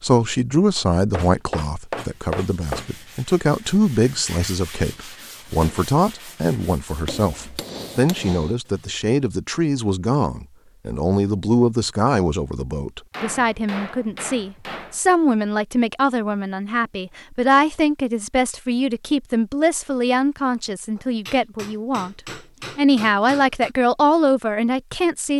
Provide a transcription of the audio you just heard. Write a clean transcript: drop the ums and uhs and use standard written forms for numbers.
So she drew aside the white cloth that covered the basket and took out 2 big slices of cake, one for Tot and one for herself. Then she noticed that the shade of the trees was gone, and only the blue of the sky was over the boat. Beside him you couldn't see. Some women like to make other women unhappy, but I think it is best for you to keep them blissfully unconscious until you get what you want. Anyhow, I like that girl all over, and I can't see